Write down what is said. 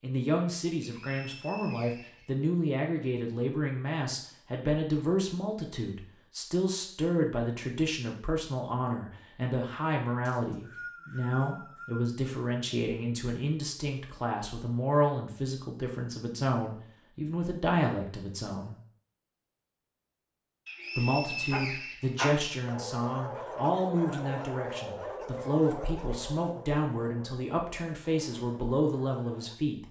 In the young cities of Graham's former life, the newly aggregated labouring mass had been a diverse multitude, still stirred by the tradition of personal honour and a high morality. Now it was differentiating into an indistinct class with a moral and physical difference of its own, even with a dialect of its own. The multitude, the gesture and song, all moved in that direction. The flow of people smote downward until the upturned faces were below the level of his feet.